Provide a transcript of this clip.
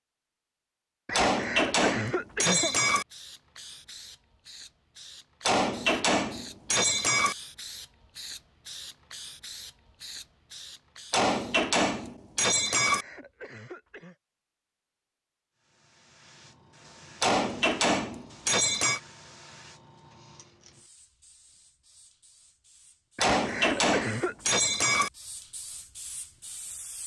(no speech)